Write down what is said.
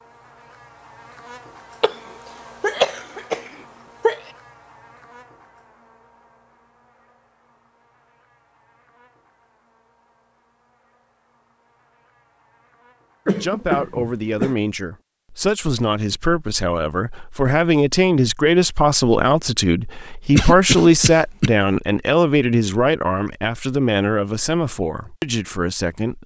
Jump out over the other manger. Such was not his purpose, however, for having attained his greatest possible altitude, he partially sat down and elevated his right arm after the manner of a semaphore, rigid for a second,